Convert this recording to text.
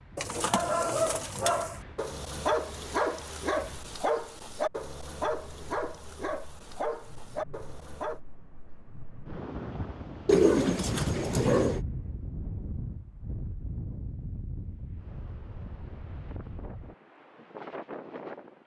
(no speech)